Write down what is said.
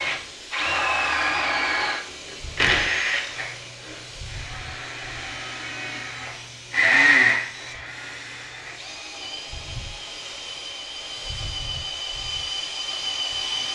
(no speech)